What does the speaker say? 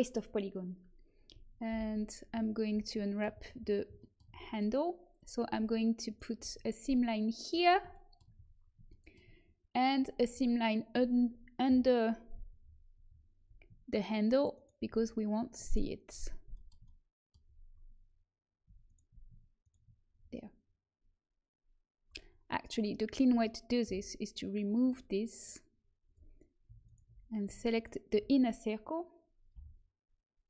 list of polygon. And I'm going to unwrap the handle. So I'm going to put a seam line here and a seam line under the handle because we won't see it. There. Actually, the clean way to do this is to remove this and select the inner circle